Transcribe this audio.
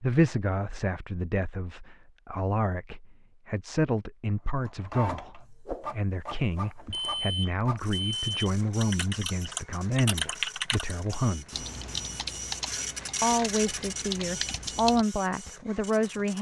The Visigoths, after the death of Alaric, had settled in parts of Gaul, and their king had now agreed to join the Romans against the common enemy, the terrible Huns. All wasted figure, all in black, with a rosary